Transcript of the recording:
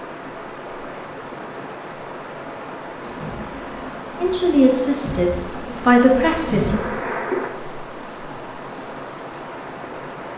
Potentially assisted by the practice of